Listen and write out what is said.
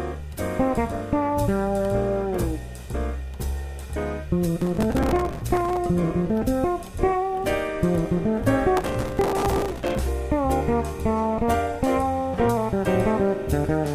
(no speech)